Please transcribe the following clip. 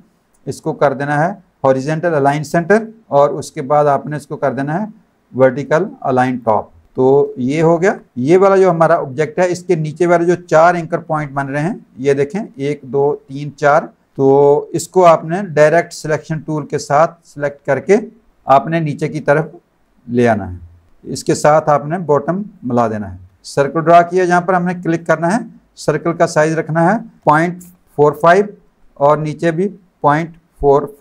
इसको कर देना है हॉरिजेंटल अलाइन सेंटर और उसके बाद आपने इसको कर देना है वर्टिकल अलाइन टॉप। तो ये हो गया। ये वाला जो हमारा ऑब्जेक्ट है इसके नीचे वाले जो 4 एंकर पॉइंट बन रहे हैं ये देखें 1 2 3 4, तो इसको आपने डायरेक्ट सिलेक्शन टूल के साथ सिलेक्ट करके आपने नीचे की तरफ ले आना है। इसके साथ आपने बॉटम मिला देना है। सर्कल ड्रा किया, जहाँ पर हमने क्लिक करना है, सर्कल का साइज रखना है 0.45 और नीचे भी 0.45